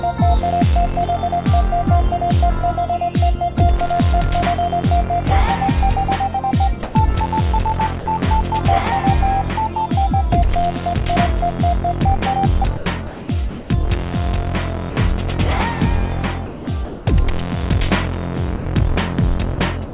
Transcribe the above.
(no speech)